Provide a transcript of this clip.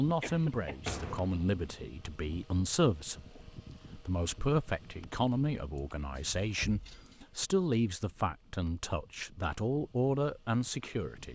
not embrace the common liberty to be unserviceable. The most perfect economy of organisation still leaves the fact untouched that all order and security